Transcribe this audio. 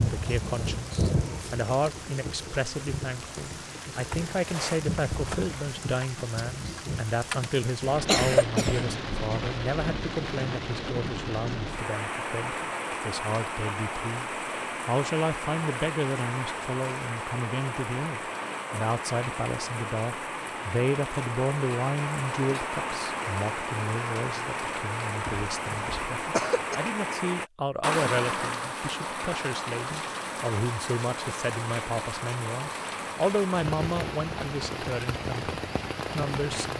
the clear conscience, and a heart inexpressibly thankful. I think I can say that I fulfilled those dying commands, and that until his last hour my dearest father never had to complain that his daughter's love was begun to fade. His heart will be true. How shall I find the beggar that I must follow and come again to the earth? And outside the palace in the dark, they that had borne the wine and jewelled cups mocked in low voice that the king and the wisdom was perfect. I did not see our other relative, Bishop Tusher's lady, of whom so much is said in my papa's memoir, although my mamma went to visit her in country. Numbers